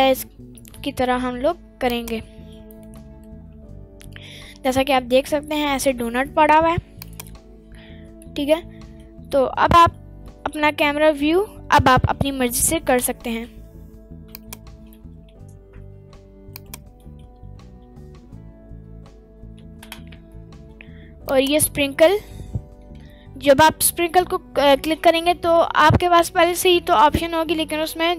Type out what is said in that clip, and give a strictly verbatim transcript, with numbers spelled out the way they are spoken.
इसकी तरह हम लोग करेंगे। जैसा कि आप देख सकते हैं ऐसे डोनट पड़ा हुआ है, ठीक है। तो अब आप अपना कैमरा व्यू अब आप अपनी मर्जी से कर सकते हैं। और ये स्प्रिंकल, जब आप स्प्रिंकल को क्लिक करेंगे तो आपके पास पहले से ही तो ऑप्शन होगी, लेकिन उसमें